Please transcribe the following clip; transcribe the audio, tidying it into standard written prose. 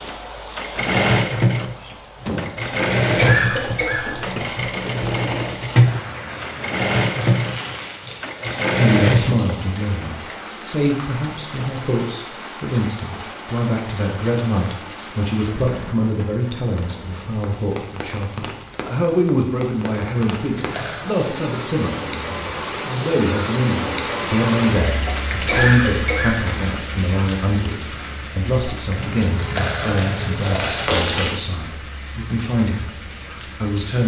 Amelia smiled from dreamland, save perhaps for her thoughts of instinct, fly back to that dread night when she was plucked from under the very talons of the foul hawk that chafed it. Her wing was broken by a heron's beak. Last Sabbath simmer. There he has the wound. The unknown death had torn the beak fragment back from the lion under it, and lost itself again in the flames and darts on its other side. Let me find him. I was turning